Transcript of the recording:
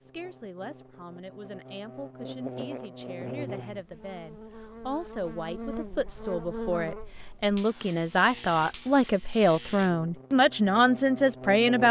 Scarcely less prominent was an ample cushioned easy chair near the head of the bed, also white with a footstool before it, and looking, as I thought, like a pale throne. Much nonsense as praying about